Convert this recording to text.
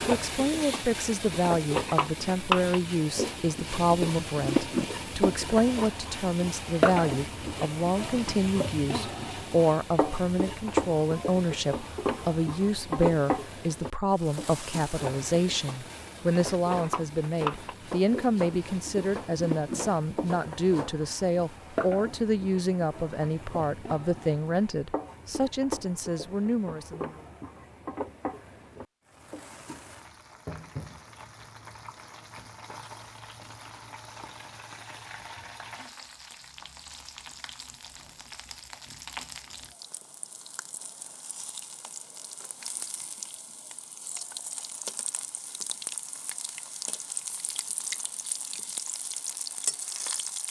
To explain what fixes the value of the temporary use is the problem of rent. To explain what determines the value of long-continued use or of permanent control and ownership of a use bearer is the problem of capitalization. When this allowance has been made, the income may be considered as a net sum not due to the sale or to the using up of any part of the thing rented. Such instances were numerous in the world.